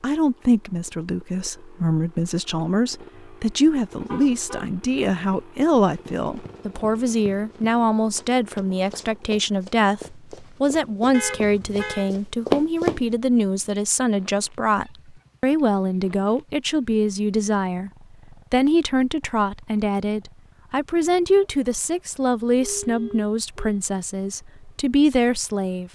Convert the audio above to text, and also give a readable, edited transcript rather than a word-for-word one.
"I don't think, Mr. Lucas," murmured Mrs. Chalmers, "that you have the least idea how ill I feel." The poor vizier, now almost dead from the expectation of death, was at once carried to the king, to whom he repeated the news that his son had just brought. "Very well, Indigo, it shall be as you desire." Then he turned to Trot and added, "I present you to the 6 lovely snub-nosed princesses, to be their slave."